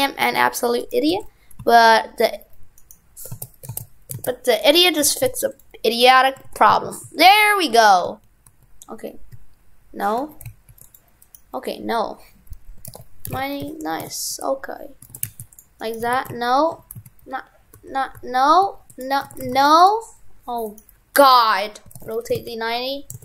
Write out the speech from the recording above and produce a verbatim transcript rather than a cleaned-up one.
am an absolute idiot, but the but the idiot just fixed an idiotic problem. There we go. Okay. No. Okay, no. Mining, nice. Okay. Like that. No. Not not no. No no. Oh God. Rotate the ninety.